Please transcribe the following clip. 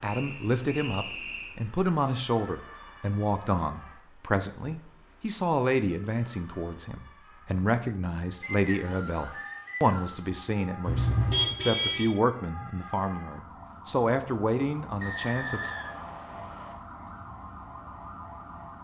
Adam lifted him up and put him on his shoulder and walked on. Presently, he saw a lady advancing towards him and recognized Lady Arabella. No one was to be seen at Mercy, except a few workmen in the farmyard. So after waiting on the chance of